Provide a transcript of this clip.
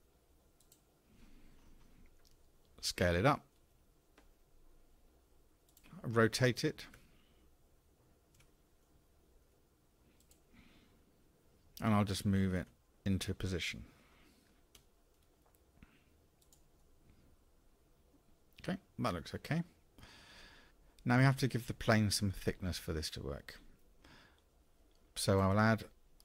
Scale it up. Rotate it. And I'll just move it into position. Okay, that looks okay. Now we have to give the plane some thickness for this to work. So I will add